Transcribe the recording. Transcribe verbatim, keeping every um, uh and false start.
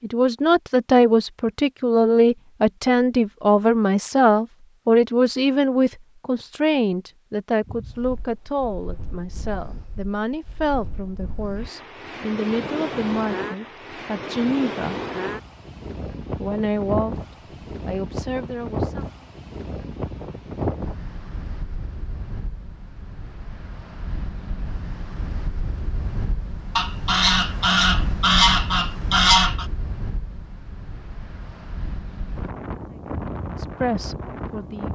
It was not that I was particularly attentive over myself, for it was even with constraint that I could look at all at myself. The money fell from the horse in the middle of the market at Geneva. When I walked, I observed there was something expressive for the